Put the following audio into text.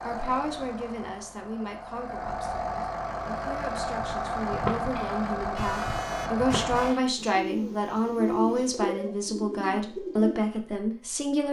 Our powers were given us that we might conquer obstacles, and clear obstructions from the overgrown human path, and grow strong by striving, led onward always by an invisible guide. I look back at them, singular